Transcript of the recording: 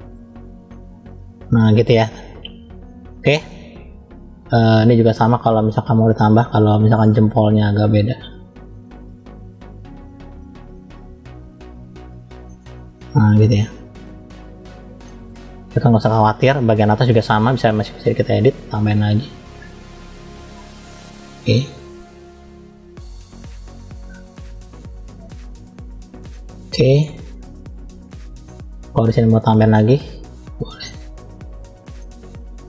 Nah gitu ya. Oke. Ini juga sama kalau misalkan mau ditambah, kalau misalkan jempolnya agak beda. Nah gitu ya. Kita nggak usah khawatir, bagian atas juga sama, masih bisa kita edit, tambahin lagi. Oke. Oke. Kalau di sini mau tambahin lagi, boleh.